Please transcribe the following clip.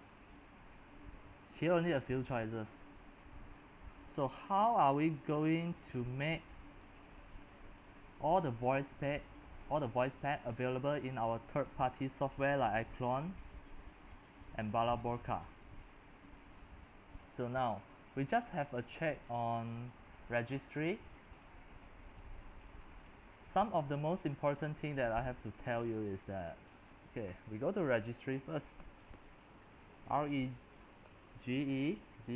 Here only a few choices. So how are we going to make all the voice pack available in our third-party software like iClone and Balaborka? So now we just have a check on registry. Some of the most important thing that I have to tell you is that, okay, we go to registry first. REGED